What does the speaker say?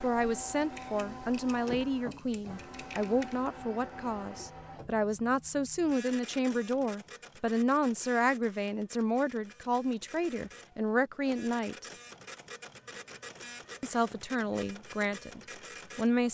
For I was sent for unto my lady your queen, I wot not for what cause. But I was not so soon within the chamber door, but anon Sir Agravaine and Sir Mordred called me traitor and recreant knight. Self eternally granted. When my